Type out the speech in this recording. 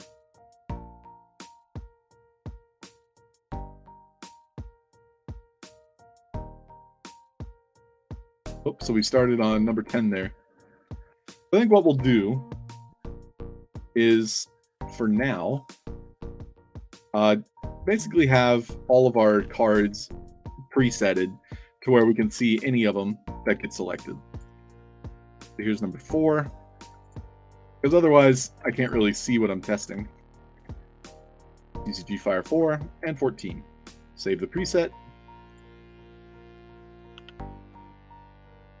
Oh, so we started on number 10 there. I think what we'll do is, for now, basically have all of our cards presetted to where we can see any of them that get selected. So here's number 4, because otherwise I can't really see what I'm testing. TCG Fire 4 and 14. Save the preset.